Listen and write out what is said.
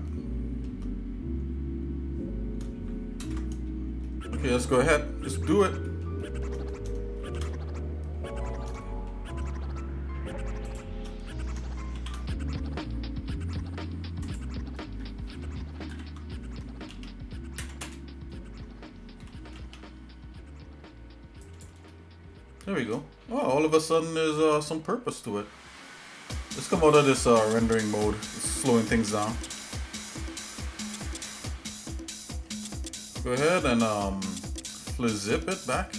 Okay, let's go ahead. Just do it. There we go. Oh, all of a sudden there's some purpose to it. Let's come out of this rendering mode. It's slowing things down. Go ahead and flip zip it back.